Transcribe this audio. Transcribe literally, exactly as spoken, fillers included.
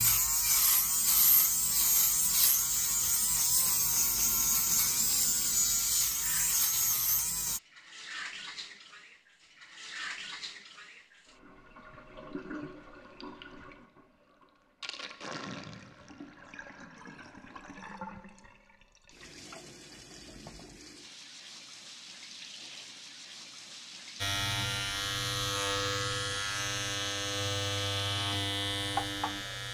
(no speech)